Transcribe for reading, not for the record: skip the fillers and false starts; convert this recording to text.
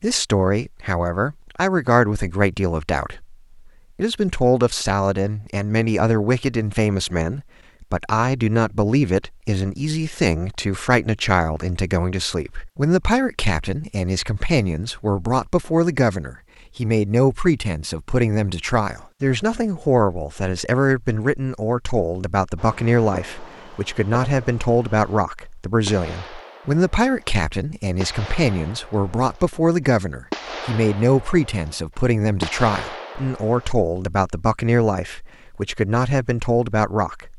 This story, however, I regard with a great deal of doubt. It has been told of Saladin and many other wicked and famous men, but I do not believe it is an easy thing to frighten a child into going to sleep. When the pirate captain and his companions were brought before the governor, he made no pretense of putting them to trial. There's nothing horrible that has ever been written or told about the buccaneer life which could not have been told about Rock, the Brazilian. When the pirate captain and his companions were brought before the governor, he made no pretense of putting them to trial, or told about the buccaneer life which could not have been told about Rock,